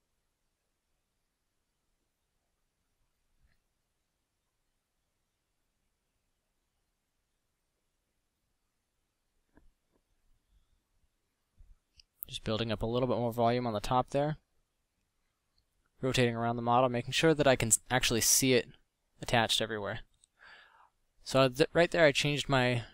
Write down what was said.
Just building up a little bit more volume on the top there. Rotating around the model, making sure that I can actually see it attached everywhere. So right there I changed my